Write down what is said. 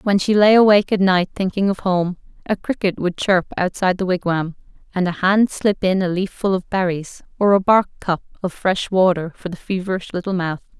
When she lay awake at night thinking of home, a cricket would chirp outside the wigwam, and a hand slip in a leaf full of berries, or a bark cup of fresh water for the feverish little mouth.